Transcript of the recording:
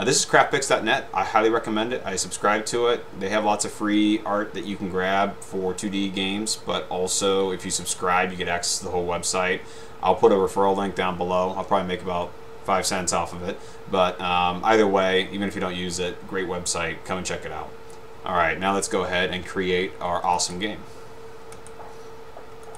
This is craftpicks.net. I highly recommend it. I subscribe to it. They have lots of free art that you can grab for 2D games, but also if you subscribe, you get access to the whole website. I'll put a referral link down below. I'll probably make about 5 cents off of it. But either way, even if you don't use it, great website. Come and check it out. All right, now let's go ahead and create our awesome game.